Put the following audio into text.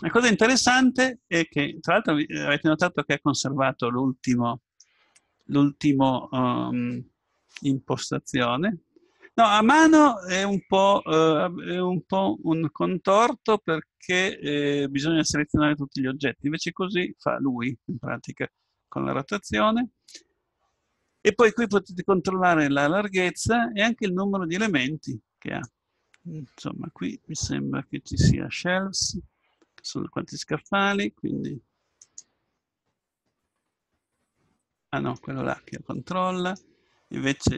La cosa interessante è che, tra l'altro, avete notato che ha conservato l'ultimo impostazione. No, a mano è un po' un contorto perché bisogna selezionare tutti gli oggetti, invece così fa lui in pratica con la rotazione. E poi qui potete controllare la larghezza e anche il numero di elementi che ha. Insomma, qui mi sembra che ci sia shelves, che sono quanti scaffali, quindi... Ah no, quello là che controlla. Invece